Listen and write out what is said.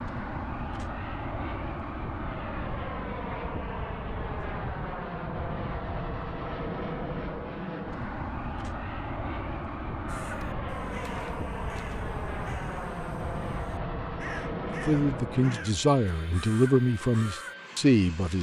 Fulfill the king's desire and deliver me from his sea, but his